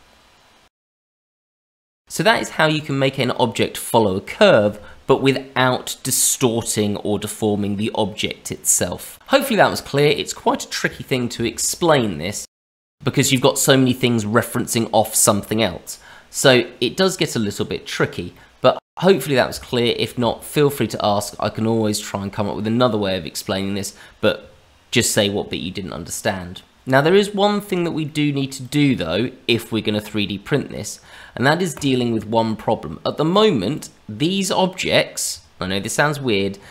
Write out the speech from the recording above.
So that is how you can make an object follow a curve, but without distorting or deforming the object itself. Hopefully that was clear. It's quite a tricky thing to explain this, because you've got so many things referencing off something else. So it does get a little bit tricky, but hopefully that was clear. If not, feel free to ask. I can always try and come up with another way of explaining this, but just say what bit you didn't understand. Now there is one thing that we do need to do though, if we're going to 3D print this, and that is dealing with one problem. At the moment, these objects, I know this sounds weird,